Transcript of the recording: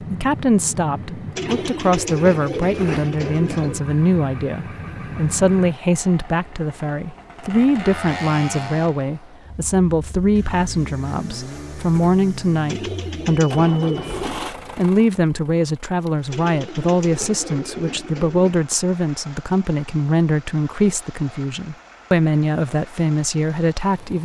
The captain stopped, looked across the river, brightened under the influence of a new idea, and suddenly hastened back to the ferry. 3 different lines of railway assemble 3 passenger mobs, from morning to night, under one roof, and leave them to raise a traveler's riot with all the assistance which the bewildered servants of the company can render to increase the confusion. The Mania of that famous year had attacked even